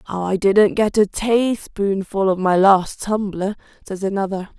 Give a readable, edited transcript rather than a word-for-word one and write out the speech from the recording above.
"I didn't get a teaspoonful of my last tumbler," says another.